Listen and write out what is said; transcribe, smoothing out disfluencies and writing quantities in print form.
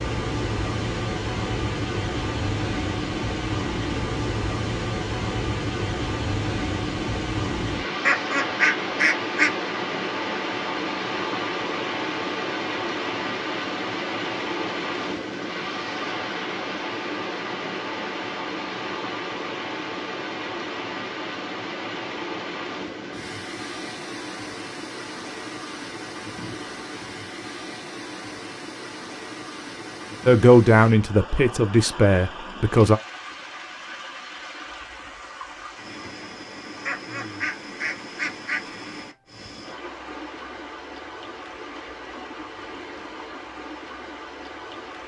Go down into the pit of despair because